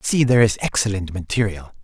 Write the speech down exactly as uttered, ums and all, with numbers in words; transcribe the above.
See, there is excellent material.